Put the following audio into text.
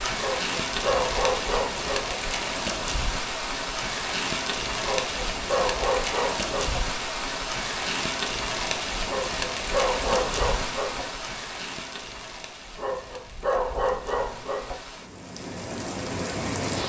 (no speech)